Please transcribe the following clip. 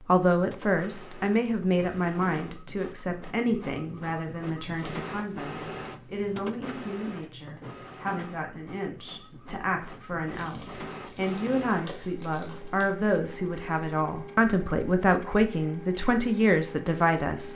although at first I may have made up my mind to accept anything rather than return to the convent. It is only in human nature, having gotten an inch, to ask for an ell. And you and I, sweet love, are of those who would have it all. Contemplate without quaking the 20 years that divide us.